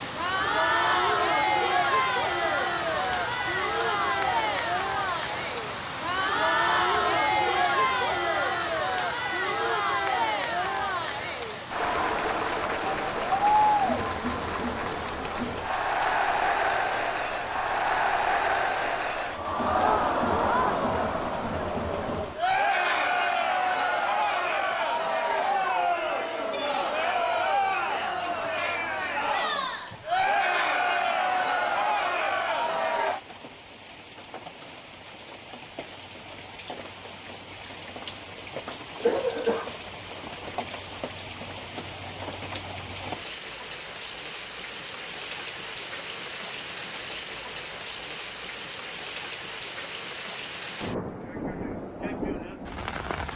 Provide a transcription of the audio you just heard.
(no speech)